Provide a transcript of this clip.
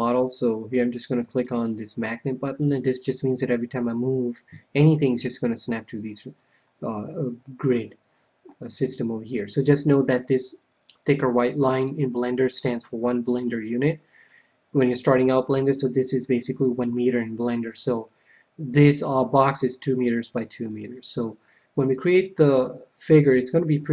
model. So here I'm just going to click on this magnet button, and this just means that every time I move anything, is just going to snap to these grid system over here. So just know that this thicker white line in Blender stands for 1 Blender unit when you're starting out Blender. So this is basically 1 meter in Blender. So this box is 2 meters by 2 meters. So when we create the figure, it's going to be pretty